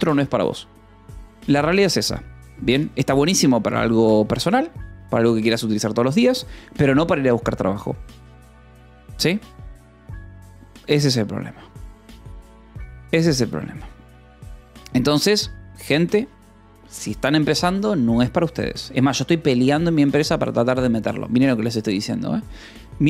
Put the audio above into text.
esto no es para vos. La realidad es esa. Bien, está buenísimo para algo personal, para algo que quieras utilizar todos los días, pero no para ir a buscar trabajo. ¿Sí? Ese es el problema. Ese es el problema. Entonces, gente, si están empezando, no es para ustedes. Es más, yo estoy peleando en mi empresa para tratar de meterlo. Miren lo que les estoy diciendo, ¿eh?